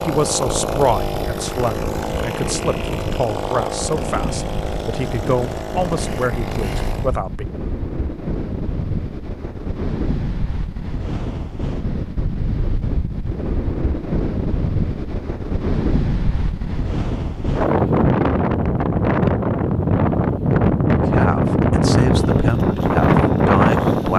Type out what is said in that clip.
He was so spry and slender, and could slip through the tall grass so fast that he could go almost where he would without being. Calf. It saves the pampered calf. Dime.